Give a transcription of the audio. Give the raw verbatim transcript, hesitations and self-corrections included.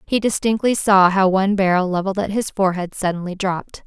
He distinctly saw how one barrel leveled at his forehead suddenly dropped.